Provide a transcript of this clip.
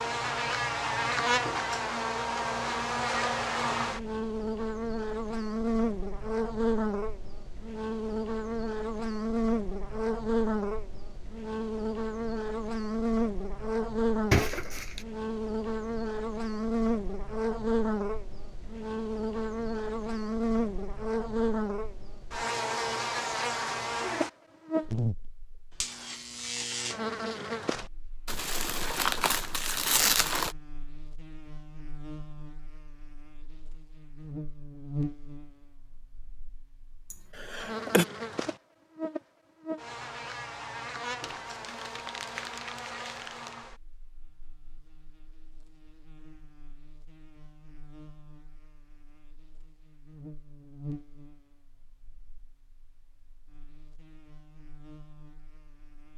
(no speech)